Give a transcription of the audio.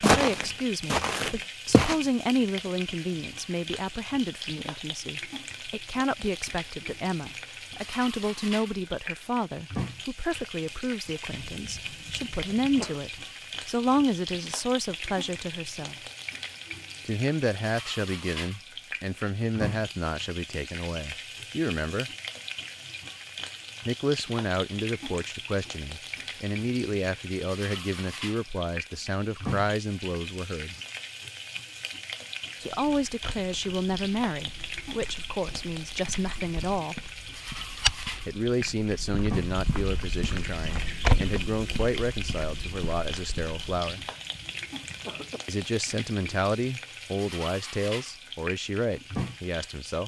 Pray excuse me, but supposing any little inconvenience may be apprehended from the intimacy, it cannot be expected that Emma, accountable to nobody but her father, who perfectly approves the acquaintance, should put an end to it, so long as it is a source of pleasure to herself. To him that hath shall be given, and from him that hath not shall be taken away. You remember. Nicholas went out into the porch to question him, and immediately after the elder had given a few replies, the sound of cries and blows were heard. She always declares she will never marry, which of course means just nothing at all. It really seemed that Sonia did not feel her position trying, and had grown quite reconciled to her lot as a sterile flower. Is it just sentimentality, old wives' tales, or is she right? He asked himself.